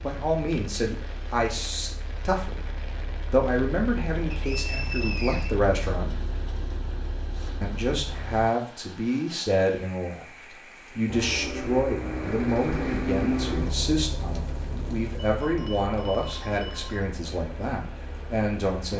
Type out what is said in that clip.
By all means, said I toughly, though I remembered having the case after we'd left the restaurant. That just have to be said in law. You destroyed me the moment you began to insist on it. We've every one of us had experiences like that. And don't say